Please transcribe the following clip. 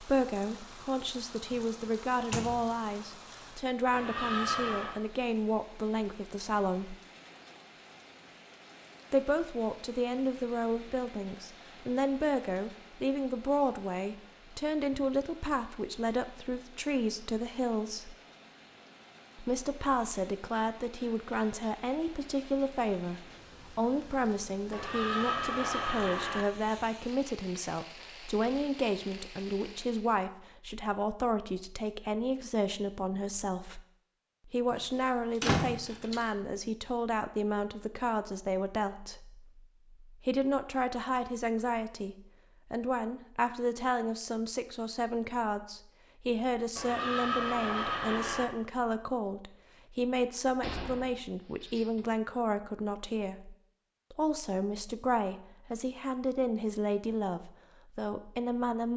Burgo, conscious that he was the regarded of all eyes, turned round upon his heel and again walked the length of the salon. They both walked to the end of the row of buildings, and then Burgo, leaving the broad way, turned into a little path which led up through the trees to the hills. Mr. Palliser declared that he would grant her any particular favour, only premising that he was not to be supposed to have thereby committed himself to any engagement under which his wife should have authority to take any exertion upon herself. He watched narrowly the face of the man as he told out the amount of the cards as they were dealt. He did not try to hide his anxiety, and when, after the telling of some 6 or 7 cards, he heard a certain number named and a certain colour called, he made some exclamation which even Glencora could not hear. Also Mr. Gray, as he handed in his lady love, though in a manner